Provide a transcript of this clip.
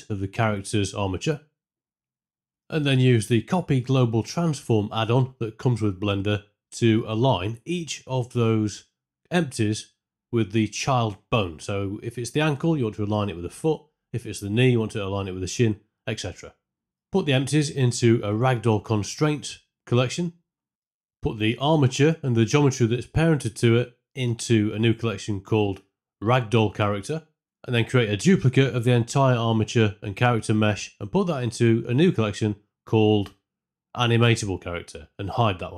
of the character's armature, and then use the Copy Global Transform add-on that comes with Blender to align each of those empties with the child bone. So if it's the ankle, you want to align it with the foot. If it's the knee, you want to align it with the shin, etc. Put the empties into a Ragdoll Constraint collection. Put the armature and the geometry that's parented to it into a new collection called Ragdoll Character, and then create a duplicate of the entire armature and character mesh and put that into a new collection called Animatable Character and hide that one.